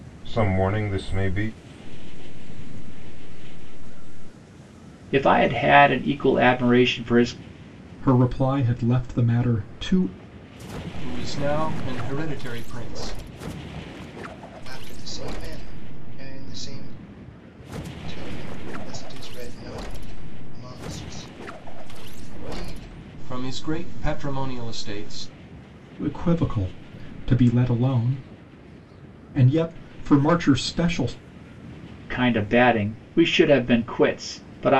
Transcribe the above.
Some morning this may be. If I had had an equal admiration for his... Her reply had left the matter too... Who is now an hereditary prince. After the same manner, and in the same tone as it is read now amongst us. From his great patrimonial estates. Equivocal, to be let alone. And yet, for Marcher's special kind of batting, we should have been quits, but